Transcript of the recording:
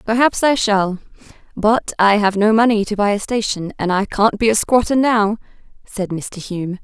Perhaps I shall, but I have no money to buy a station, and I can't be a squatter now," said Mr. Hume.